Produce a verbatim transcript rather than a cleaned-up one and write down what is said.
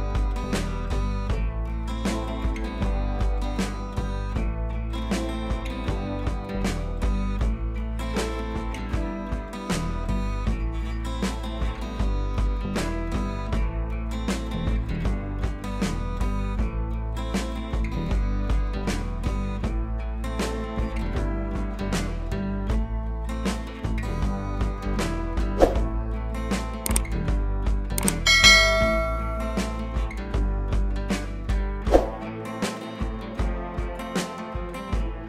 (no speech)